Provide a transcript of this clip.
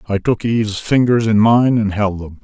I took Eve's fingers in mine and held them.